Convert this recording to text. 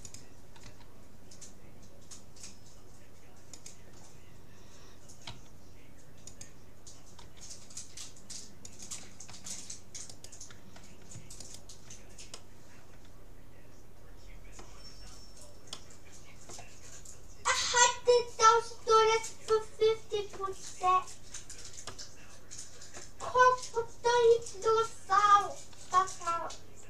$100,000 for 50%.